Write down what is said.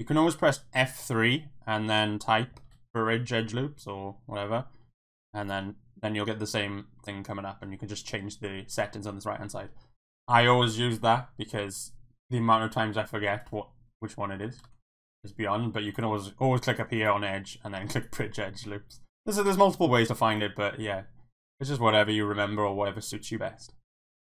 You can always press F3 and then type bridge edge loops or whatever, and then you'll get the same thing coming up, and you can just change the settings on this right hand side. I always use that because the amount of times I forget which one it is beyond, but you can always click up here on edge and then click bridge edge loops. There's multiple ways to find it, but yeah, it's just whatever you remember or whatever suits you best.